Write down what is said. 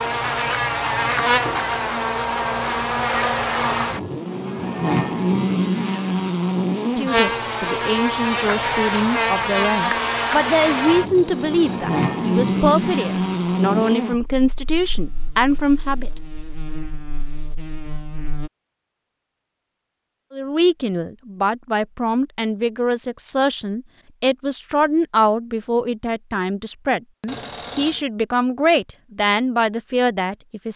Tutor for the ancient proceedings of the realm. But there is reason to believe that he was perfidious, not only from constitution and from habit. Rekindled, but by prompt and vigorous exertion, it was trodden out before it had time to spread. He should become great, then by the fear that, if his